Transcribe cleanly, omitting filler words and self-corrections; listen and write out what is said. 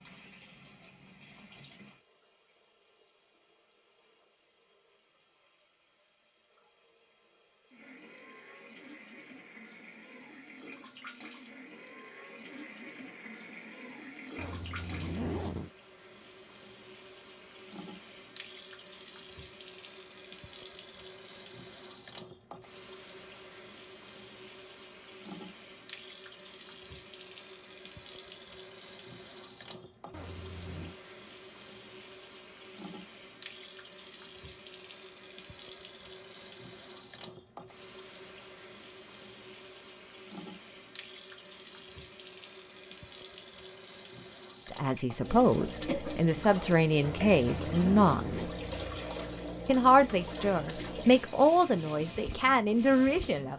As he supposed, in the subterranean cave, not. Can hardly stir, make all the noise they can in derision of